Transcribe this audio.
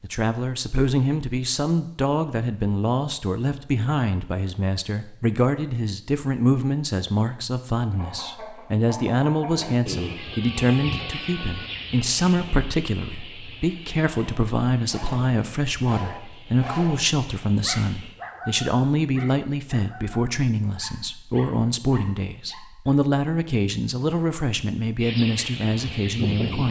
The traveller, supposing him to be some dog that had been lost or left behind by his master, regarded his different movements as marks of fondness, and as the animal was handsome, he determined to keep him. In summer particularly, be careful to provide a supply of fresh water, and a cool shelter from the sun. They should only be lightly fed before training lessons, or on sporting days. On the latter occasions a little refreshment may be administered as occasion may require.